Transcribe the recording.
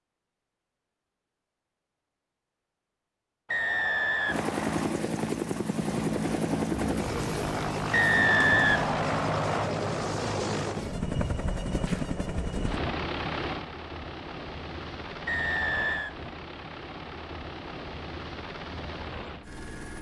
(no speech)